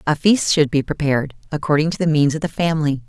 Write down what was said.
A feast should be prepared according to the means of the family.